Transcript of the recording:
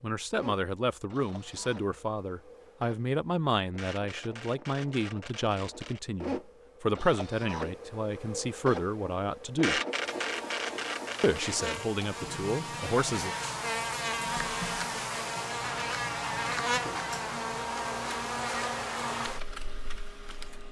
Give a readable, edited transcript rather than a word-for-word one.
When her stepmother had left the room, she said to her father, "I have made up my mind that I should like my engagement to Giles to continue, for the present at any rate, till I can see further what I ought to do." "Here," she said, holding up the tool, "the horse is..."